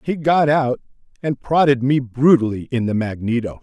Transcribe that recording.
He got out and prodded me brutally in the magneto.